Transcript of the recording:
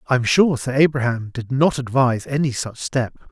I'm sure Sir Abraham did not advise any such step.